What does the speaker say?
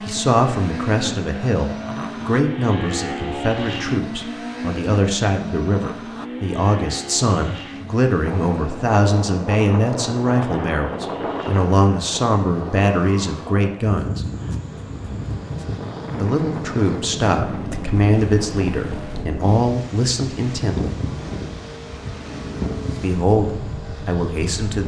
He saw from the crest of a hill great numbers of Confederate troops on the other side of the river, the August sun glittering over thousands of bayonets and rifle barrels, and along the somber batteries of great guns. The little troop stopped at the command of its leader, and all listened intently. "Behold, I will hasten to